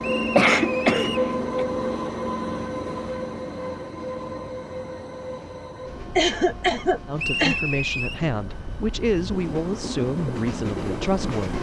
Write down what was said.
Amount of information at hand, which is, we will assume, reasonably trustworthy.